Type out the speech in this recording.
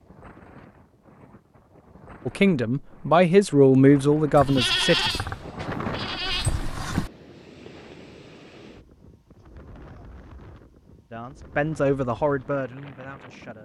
Kingdom, by his rule, moves all the governors of cities. Dance bends over the horrid burden without a shudder.